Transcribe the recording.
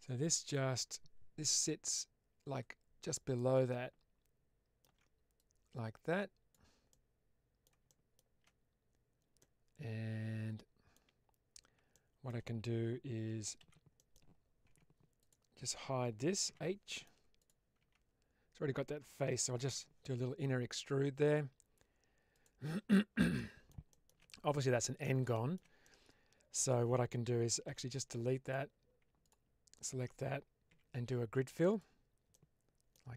So this sits like just below that, like that. And what I can do is just hide this H. It's already got that face, so I'll just do a little inner extrude there. Obviously that's an N-gon. So what I can do is actually just delete that, select that, and do a grid fill like